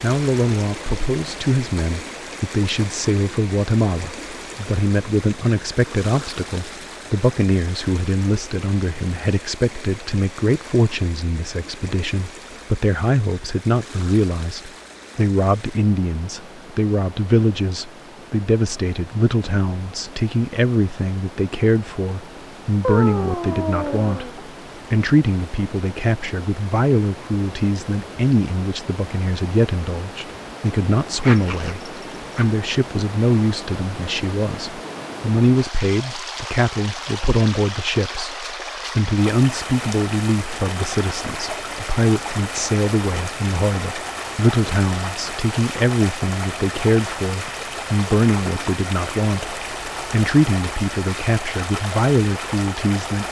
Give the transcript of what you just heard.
Now Lolonois proposed to his men that they should sail for Guatemala, but he met with an unexpected obstacle. The buccaneers who had enlisted under him had expected to make great fortunes in this expedition, but their high hopes had not been realized. They robbed Indians, they robbed villages, they devastated little towns, taking everything that they cared for, and burning what they did not want, and treating the people they captured with viler cruelties than any in which the buccaneers had yet indulged. They could not swim away, and their ship was of no use to them as she was. The money was paid, the cattle were put on board the ships, and to the unspeakable relief of the citizens, the pirate fleet sailed away from the harbor. Little towns, taking everything that they cared for, and burning what they did not want, and treating the people they captured with viler cruelties than